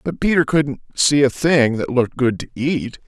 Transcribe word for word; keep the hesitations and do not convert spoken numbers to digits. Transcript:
But Peter couldn't see a thing that looked good to eat.